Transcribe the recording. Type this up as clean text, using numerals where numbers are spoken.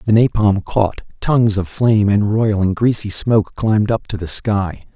The napalm caught. Tongues of flame and roiling, greasy smoke climbed up to the sky.